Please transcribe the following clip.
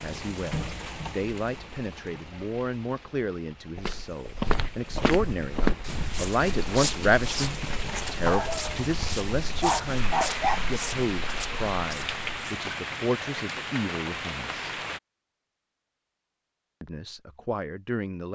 As he went, daylight penetrated more and more clearly into his soul. An extraordinary light, a light at once ravishing and terrible. To this celestial kindness he opposed pride, which is the fortress of evil within us. Acquired during the